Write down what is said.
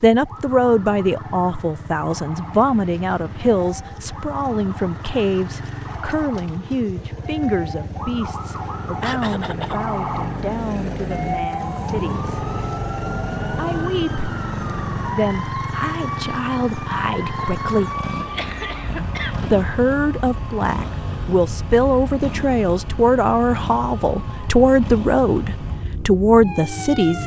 Then up the road by the awful thousands, vomiting out of hills, sprawling from caves, curling huge fingers of beasts, around and about and down to the man-cities. I weep. Then, hide, child, hide quickly. The herd of black will spill over the trails toward our hovel, toward the road, toward the cities